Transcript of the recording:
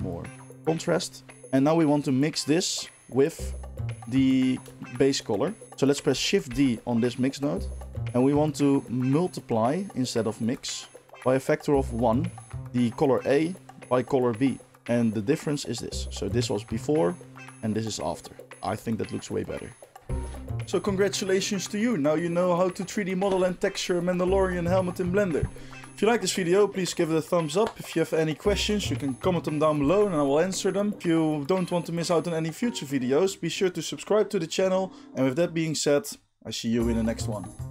more contrast. And now we want to mix this with the base color. So let's press Shift D on this mix node. And we want to multiply, instead of mix, by a factor of 1, the color A by color B. And the difference is this. So this was before and this is after. I think that looks way better. So congratulations to you. Now you know how to 3D model and texture a Mandalorian helmet in Blender. If you like this video, please give it a thumbs up. If you have any questions, you can comment them down below and I will answer them. If you don't want to miss out on any future videos, be sure to subscribe to the channel. And with that being said, I see you in the next one.